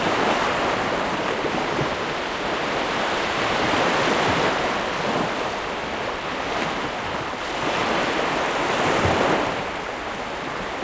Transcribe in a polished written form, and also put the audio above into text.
(no speech)